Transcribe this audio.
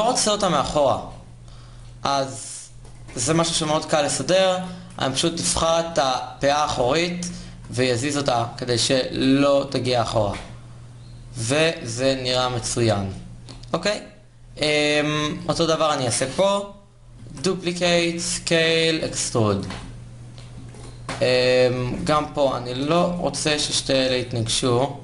לא רוצה אותה מאחורה, אז זה משהו שמאוד קל לסדר. אני פשוט תבחר את הפאה האחורית ויזיז אותה כדי שלא תגיע אחורה, וזה נראה מצוין. אוקיי? אותו דבר אני אעשה פה, duplicate, scale, extrude. גם פה אני לא רוצה ששתי אלה יתנגשו.